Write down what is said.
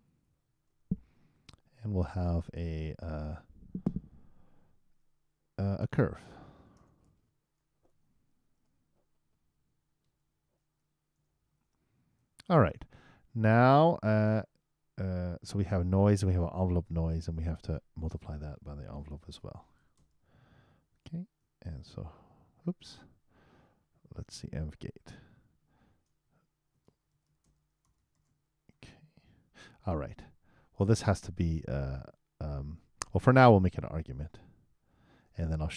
And we'll have a curve. All right. Now, so we have noise, and we have an envelope noise, and we have to multiply that by the envelope as well. Okay, and so, oops, let's see env gate. Okay, all right. Well, this has to be, well, for now, we'll make it an argument, and then I'll